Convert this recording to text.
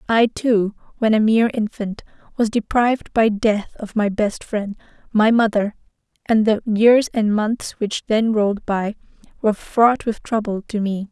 I too, when a mere infant, was deprived by death of my best friend, my mother, and the years and months which then rolled by were fraught with trouble to me.